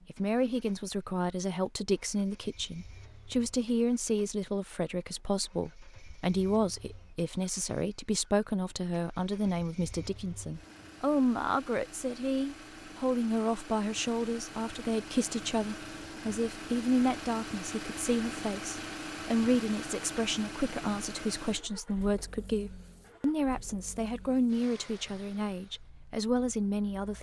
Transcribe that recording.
If Mary Higgins was required as a help to Dixon in the kitchen, she was to hear and see as little of Frederick as possible, and he was, if necessary, to be spoken of to her under the name of Mr. Dickinson. "Oh, Margaret," said he, holding her off by her shoulders after they had kissed each other, as if, even in that darkness, he could see her face, and read in its expression a quicker answer to his questions than words could give. In their absence they had grown nearer to each other in age, as well as in many other